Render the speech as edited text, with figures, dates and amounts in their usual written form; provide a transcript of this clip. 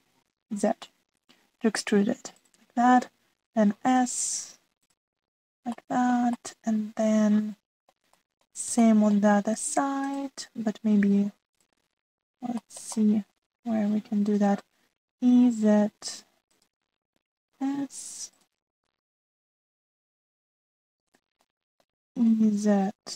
Z to extrude it like that, then S like that, and then same on the other side, but maybe let's see where we can do that. EZ S EZ